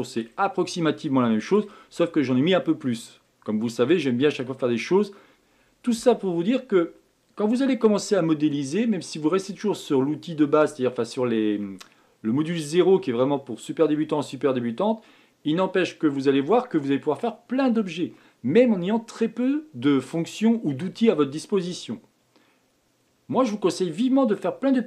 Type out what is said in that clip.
c'est approximativement la même chose, sauf que j'en ai mis un peu plus. Comme vous le savez, j'aime bien à chaque fois faire des choses. Tout ça pour vous dire que quand vous allez commencer à modéliser, même si vous restez toujours sur l'outil de base, c'est-à-dire sur le module 0 qui est vraiment pour super débutants, super débutantes, il n'empêche que vous allez voir que vous allez pouvoir faire plein d'objets, même en ayant très peu de fonctions ou d'outils à votre disposition. Moi, je vous conseille vivement de faire plein de